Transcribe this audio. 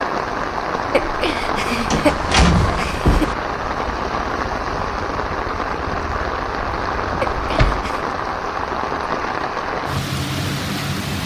(no speech)